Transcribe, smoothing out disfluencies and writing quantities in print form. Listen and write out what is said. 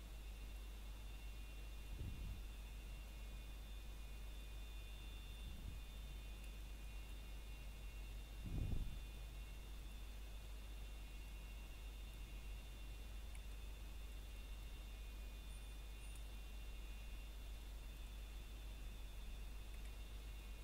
(no speech)